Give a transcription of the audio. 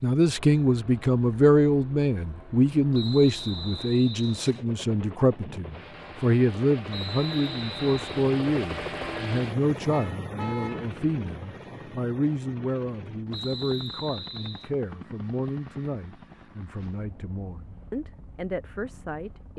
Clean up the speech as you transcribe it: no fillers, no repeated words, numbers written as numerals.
Now this king was become a very old man, weakened and wasted with age and sickness and decrepitude, for he had lived 180 years, and had no child, male or female, by reason whereof he was ever in cart and care from morning to night, and from night to morn. And at first sight